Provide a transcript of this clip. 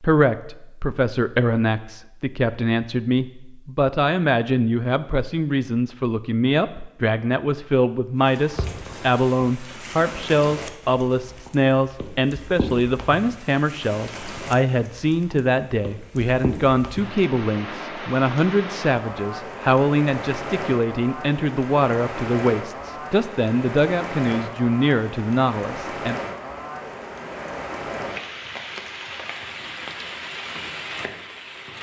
"Correct, Professor Aronnax," the Captain answered me. "But I imagine you have pressing reasons for looking me up." Dragnet was filled with Midas, abalone, harp shells, obelisk snails, and especially the finest hammer shells I had seen to that day. We hadn't gone 2 cable lengths when 100 savages, howling and gesticulating, entered the water up to their waists. Just then the dugout canoes drew nearer to the Nautilus, and